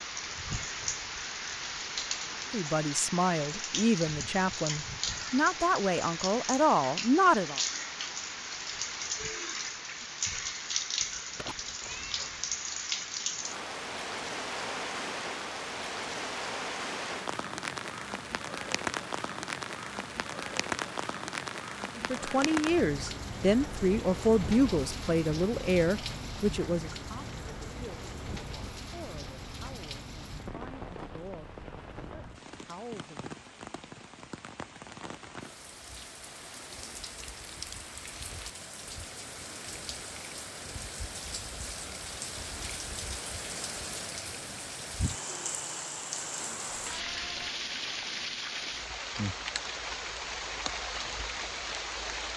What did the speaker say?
Everybody smiled, even the chaplain. Not that way, Uncle, at all. Not at all. For 20 years, then 3 or 4 bugles played a little air, which it was